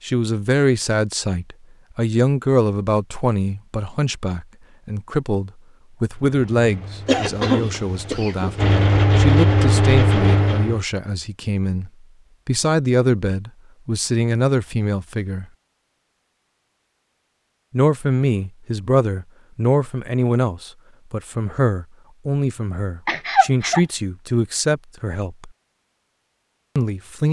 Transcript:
She was a very sad sight, a young girl of about 20, but hunchback and crippled, with withered legs, as Alyosha was told afterward. She looked disdainfully at Alyosha as he came in. Beside the other bed was sitting another female figure. Nor from me, his brother, nor from anyone else, but from her, only from her. She entreats you to accept her help. Suddenly, flinging